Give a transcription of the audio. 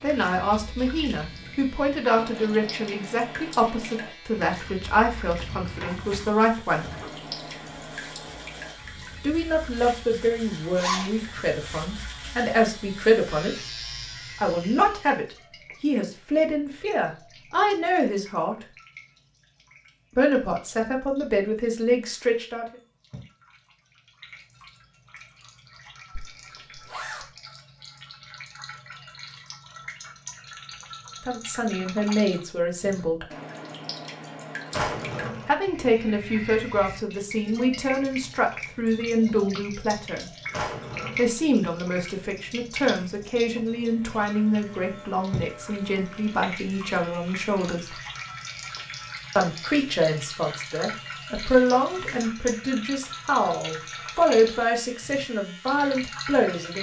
Then I asked Mahina, who pointed out a direction exactly opposite to that which I felt confident was the right one. Do we not love the very worm we tread upon? And as we tread upon it, I will not have it. He has fled in fear. I know his heart. Bonaparte sat up on the bed with his legs stretched out. Aunt Sunny and her maids were assembled. Having taken a few photographs of the scene, we turned and struck through the Ndungu plateau. They seemed on the most affectionate terms, occasionally entwining their great long necks and gently biting each other on the shoulders. Some creature ensconced there, a prolonged and prodigious howl, followed by a succession of violent blows against